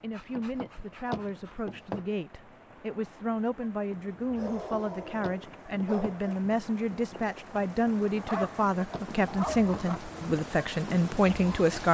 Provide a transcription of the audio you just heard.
In a few minutes the travellers approached the gate. It was thrown open by a dragoon who followed the carriage, and who had been the messenger dispatched by Dunwoodie to the father of Captain Singleton, with affection, and pointing to a scarlet